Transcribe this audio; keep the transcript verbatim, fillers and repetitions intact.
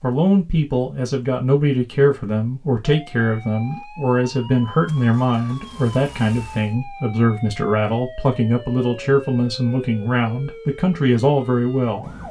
are lone people as have got nobody to care for them, or take care of them, or as have been hurt in their mind, or that kind of thing, observed Mister Rattle, plucking up a little cheerfulness and looking round. The country is all very well,